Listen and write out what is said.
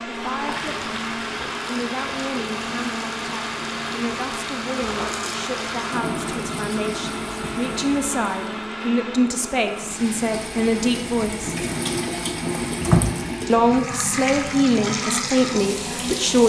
fire flickered, and without warning the hammer went up, and a gust of wind shook the house to its foundations. Reaching the side, he looked into space and said in a deep voice, long, slow healing as faintly but surely